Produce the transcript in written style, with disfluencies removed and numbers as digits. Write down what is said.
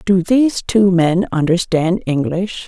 Do these two men understand English?